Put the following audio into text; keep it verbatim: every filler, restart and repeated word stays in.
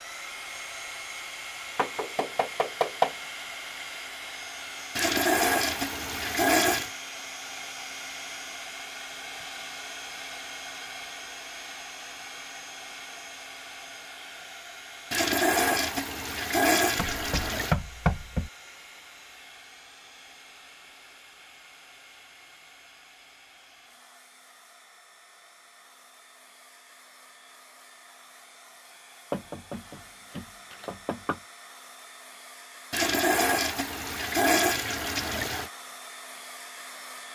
(no speech)